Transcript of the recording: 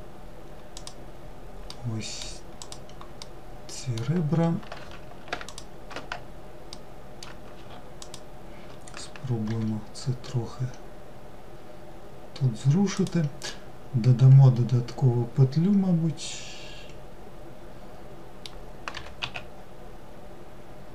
Ось ці ребра. Спробуємо це трохи тут зрушити. Додамо додаткову петлю, мабуть.